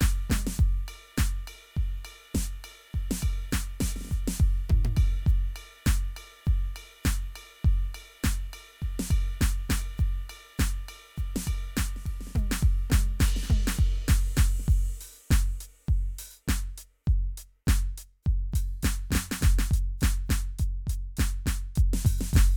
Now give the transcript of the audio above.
(no speech)